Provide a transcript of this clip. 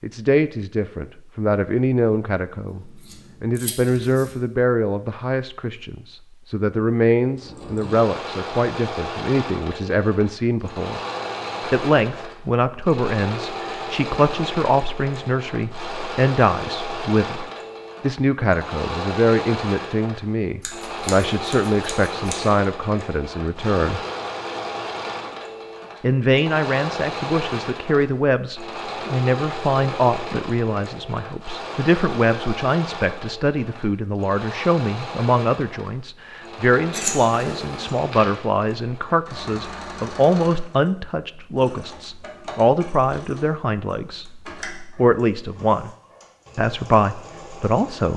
Its date is different from that of any known catacomb, and it has been reserved for the burial of the highest Christians, so that the remains and the relics are quite different from anything which has ever been seen before. At length, when October ends, she clutches her offspring's nursery and dies with it. This new catacomb is a very intimate thing to me, and I should certainly expect some sign of confidence in return. In vain I ransack the bushes that carry the webs. I never find aught that realizes my hopes. The different webs which I inspect to study the food in the larder show me, among other joints, various flies and small butterflies and carcasses of almost untouched locusts, all deprived of their hind legs, or at least of one. Passer-by, but also